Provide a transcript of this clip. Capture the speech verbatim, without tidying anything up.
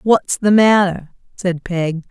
"What's the matter?" said Peg.